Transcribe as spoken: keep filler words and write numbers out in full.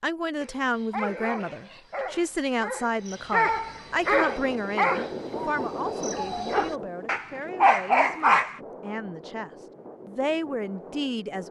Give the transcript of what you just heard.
I'm going to the town with my grandmother. She's sitting outside in the cart. I cannot bring her in. The farmer also gave him a wheelbarrow to carry away his milk and the chest. They were indeed as